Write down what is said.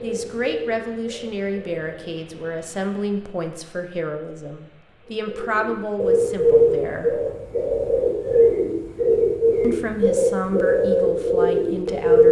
These great revolutionary barricades were assembling points for heroism. The improbable was simple there. From his somber eagle flight into outer